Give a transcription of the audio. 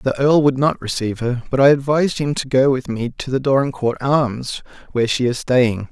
The Earl would not receive her, but I advised him to go with me to the Dorincourt Arms, where she is staying.